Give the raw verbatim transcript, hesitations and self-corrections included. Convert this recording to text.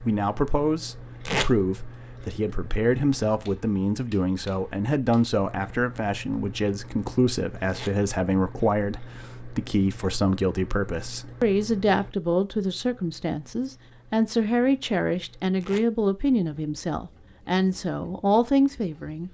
We now propose to prove that he had prepared himself with the means of doing so, and had done so after a fashion which is conclusive as to his having required the key for some guilty purpose. Phrase adaptable to the circumstances, and Sir Harry cherished an agreeable opinion of himself, and so, all things favouring,